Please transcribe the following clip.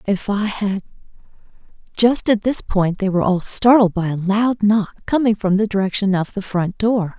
if I had... Just at this point, they were all startled by a loud knock coming from the direction of the front door.